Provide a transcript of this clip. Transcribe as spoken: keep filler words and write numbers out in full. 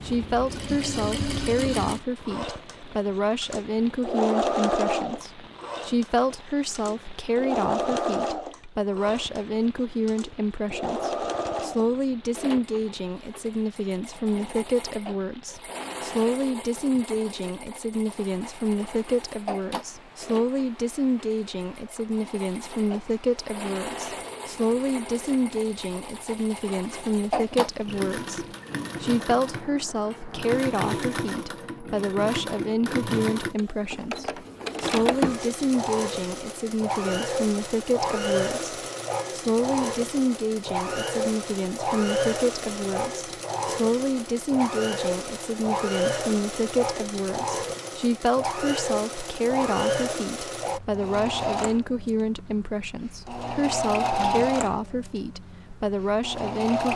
She felt herself carried off her feet by the rush of incoherent impressions. She felt herself carried off her feet by the rush of incoherent impressions, slowly disengaging its significance from the thicket of words. Slowly disengaging its significance from the thicket of words. Slowly disengaging its significance from the thicket of words. Slowly disengaging its significance from the thicket of words. She felt herself carried off her feet by the rush of incoherent impressions, slowly disengaging its significance from the thicket of words. Slowly disengaging its significance from the thicket of words. Slowly disengaging its significance from the thicket of words. She felt herself carried off her feet by the rush of incoherent impressions. Herself carried off her feet by the rush of incoherent